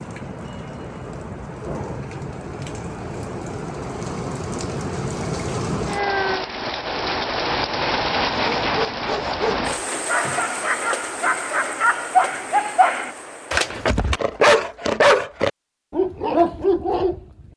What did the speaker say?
(no speech)